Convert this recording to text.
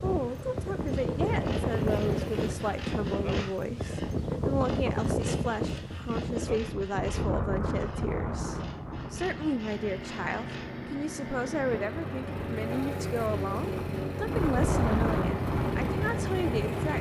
Oh, don't tell me that yet, said Rose with a slight tremble in her voice, and looking at Elsie's flesh, conscious face with eyes full of unshed tears. Certainly, my dear child. Can you suppose I would ever think of permitting you to go alone? Nothing less than $1 million. I cannot tell you the exact